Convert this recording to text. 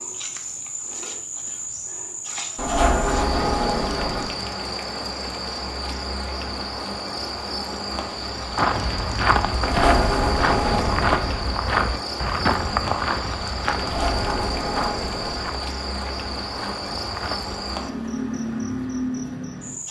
(no speech)